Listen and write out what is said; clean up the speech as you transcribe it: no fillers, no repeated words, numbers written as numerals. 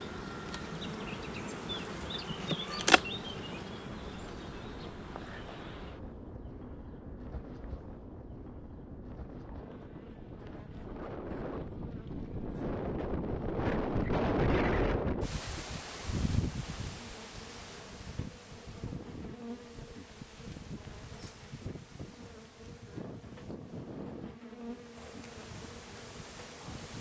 (no speech)